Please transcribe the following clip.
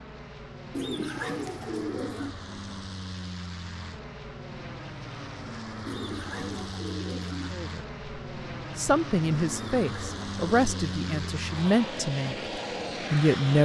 Something in his face arrested the answer she meant to make, and yet never